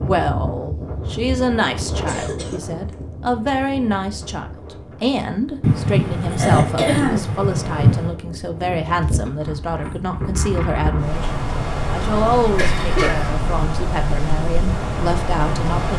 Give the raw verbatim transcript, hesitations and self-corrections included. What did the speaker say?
Well, she's a nice child, he said. A very nice child. And, straightening himself up in his fullest height and looking so very handsome that his daughter could not conceal her admiration, I shall always take care of Phronsie Pepper, Marion, left out and not put